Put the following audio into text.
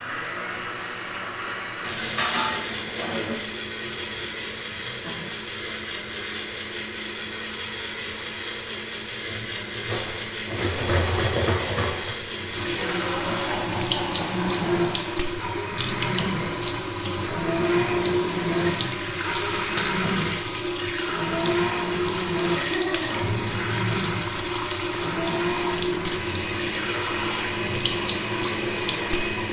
(no speech)